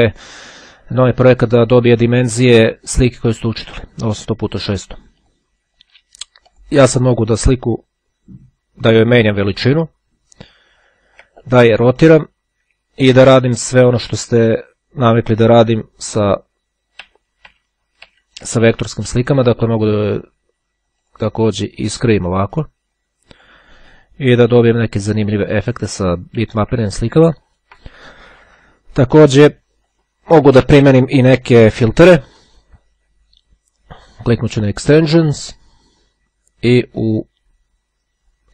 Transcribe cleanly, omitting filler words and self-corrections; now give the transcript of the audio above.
novi projekat da dobije dimenzije slike koje ste učitali, 800x600. Ja sad mogu da sliku, da joj menjam veličinu, da je rotiram i da radim sve ono što ste navikli da radim sa vektorskim slikama. Dakle, mogu da također iskrivim ovako i da dobijem neke zanimljive efekte sa bitmapiranim slikama. Također mogu da primenim i neke filtere. Kliknut ću na Extensions i u